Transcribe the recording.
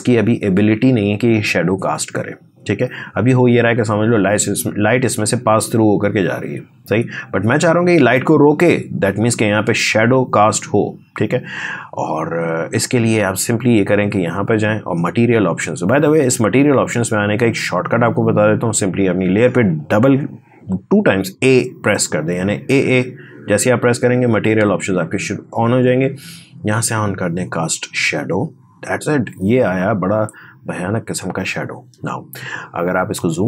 की अभी एबिलिटी नहीं है कि शेडो कास्ट करे, ठीक है। अभी हो ये रहा है कि समझ लो लाइट इसमें से पास थ्रू होकर के जा रही है, सही, बट मैं चाह रहा हूँ कि लाइट को रोके, दैट मीन्स कि यहाँ पे शेडो कास्ट हो, ठीक है। और इसके लिए आप सिंपली ये करें कि यहाँ पे जाएं और material options, by the way इस मटेरियल ऑप्शंस में आने का एक शॉर्टकट आपको बता देता हूँ। सिंपली अपनी लेयर पे 2 टाइम्स A प्रेस कर दें, यानी AA जैसे आप प्रेस करेंगे मटेरियल ऑप्शंस आपके ऑन हो जाएंगे। यहाँ से ऑन कर दें कास्ट शेडो, दैट्स इट। ये आया बड़ा भयानक किस्म का शेडो। नाउ अगर आप इसको जूम